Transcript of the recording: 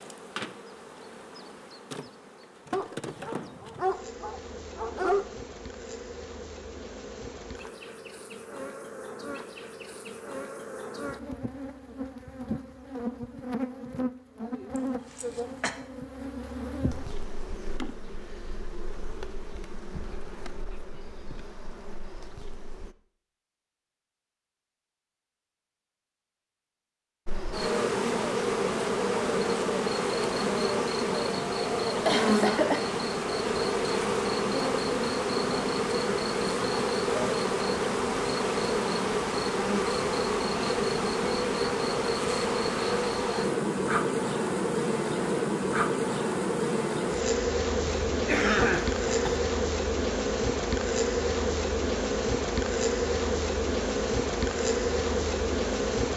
(no speech)